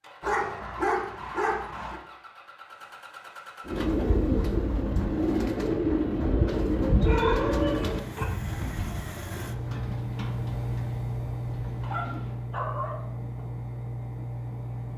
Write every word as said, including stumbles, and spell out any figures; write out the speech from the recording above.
(no speech)